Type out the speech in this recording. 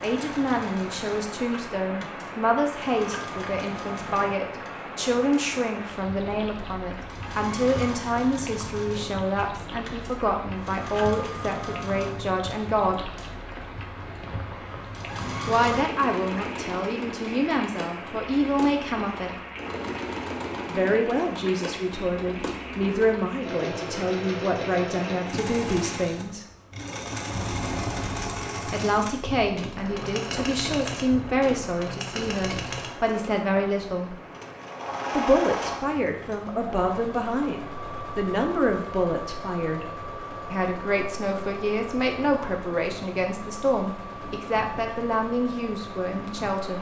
Aged manhood show his tombstone. Mothers haste with their infants by it. Children shrink from the name upon it, until in time his history shall lapse and be forgotten by all except the great Judge and God. Why, that I will not tell even to you, ma'amselle, for evil may come of it. Very well, Jesus retorted, neither am I going to tell you what right I have to do these things. At last he came, and he did, to be sure, seem very sorry to see her, but he said very little. The bullets fired from above and behind. The number of bullets fired. Had a great snow for years made no preparation against the storm, except that the landing youths were in shelter.